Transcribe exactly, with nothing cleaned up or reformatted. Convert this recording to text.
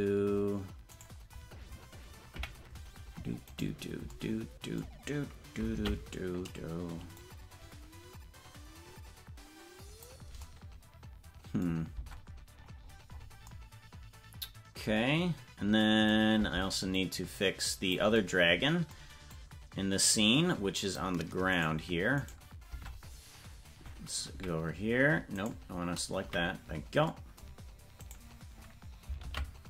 do do do do do do do do do do do. Hmm. Okay, and then I also need to fix the other dragon in the scene, which is on the ground here. Let's go over here. Nope, I want to select that. Thank you.